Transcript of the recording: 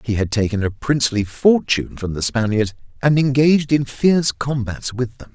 He had taken a princely fortune from the Spaniards and engaged in fierce combats with them.